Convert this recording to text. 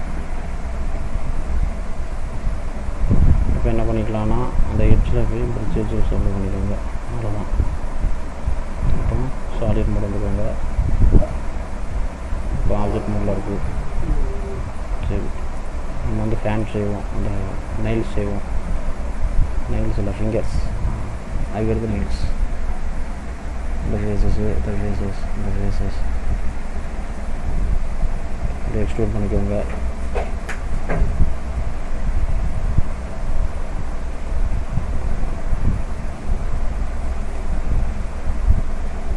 இப்போ என்ன பண்ணிக்கலாம்னா அந்த எட்ஜில் போய் பிரிட்ஜ் எட்ஜ் செலக்ட் பண்ணிக்கோங்க. அவ்வளோதான். அப்புறம் சாலிட் மோட் வந்துக்கோங்க. இப்போ ஆப்ஜெக்ட் மோடில் இருக்குது. சரி, நம்ம வந்து ஃபேன் செய்வோம், அந்த நெயில்ஸ் செய்வோம். நெயில்ஸ் இல்லை, ஃபிங்கர்ஸ். அதுக்கு நெயில்ஸ், இந்த ஃபேஸஸ், இதை எக்ஸ்ட்ரூட் பண்ணிக்கோங்க.